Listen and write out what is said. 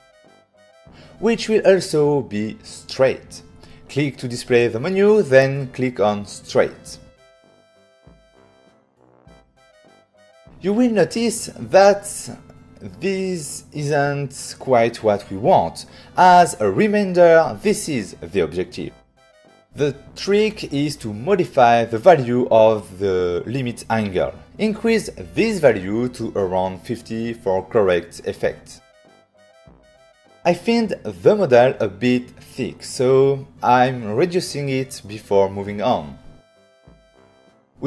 which will also be straight. Click to display the menu, then click on straight. You will notice that this isn't quite what we want. As a reminder, this is the objective. The trick is to modify the value of the limit angle. Increase this value to around 50 for correct effect. I find the model a bit thick, so I'm reducing it before moving on.